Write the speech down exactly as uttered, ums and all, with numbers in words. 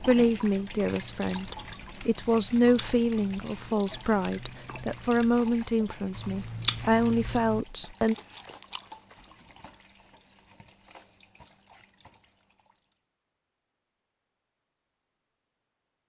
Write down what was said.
Believe me, dearest friend, it was no feeling of false pride that for a moment influenced me. I only felt an